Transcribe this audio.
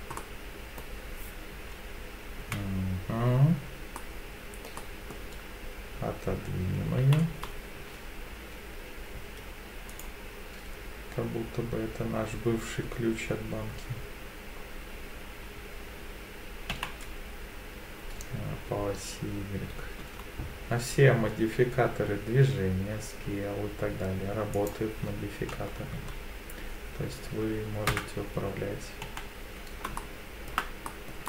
Отодвинем ее. Как будто бы это наш бывший ключ от банки. По оси Y. А все модификаторы движения, scale и так далее работают модификаторами. То есть вы можете управлять